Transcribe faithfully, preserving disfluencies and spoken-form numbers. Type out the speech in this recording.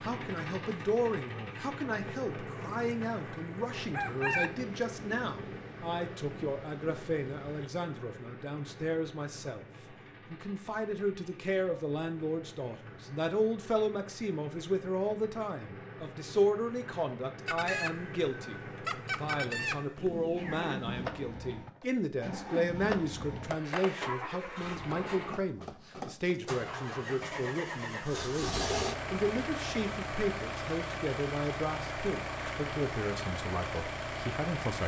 How can I help adoring her? How can I help crying out and rushing to her as I did just now? I took your Agrafena Alexandrovna downstairs myself, and confided her to the care of the landlord's daughters, and that old fellow Maximov is with her all the time. Of disorderly conduct I am guilty. Violence on a poor old man I am guilty. In the desk lay a manuscript translation of Hauptmann's Michael Kramer, the stage directions of which were written in preparation, and a little sheaf of papers held together by a brass pin. Spoke to the Puritan to Lagos. He had in foresight